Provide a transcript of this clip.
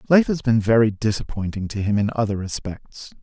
Life has been very disappointing to him in other respects.